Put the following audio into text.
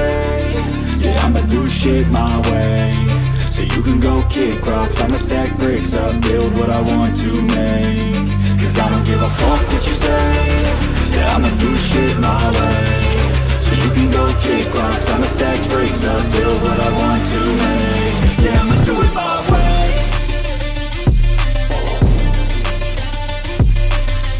Yeah, I'ma do shit my way, so you can go kick rocks. I'ma stack bricks up, build what I want to make. Cause I don't give a fuck what you say. Yeah, I'ma do shit my way, so you can go kick rocks. I'ma stack bricks up, build what I want to make. Yeah, I'ma do it my way.